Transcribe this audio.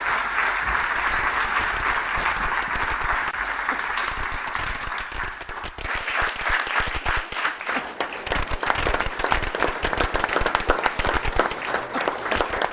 (no speech)